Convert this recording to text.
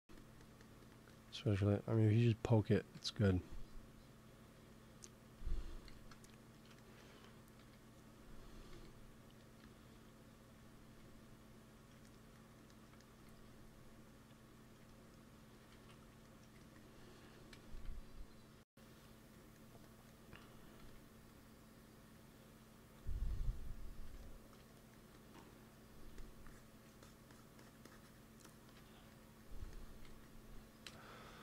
Especially, I mean, if you just poke it, it's good.